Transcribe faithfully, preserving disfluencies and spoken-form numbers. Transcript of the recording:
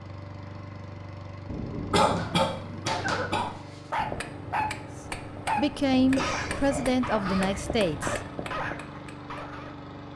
became President of the United States.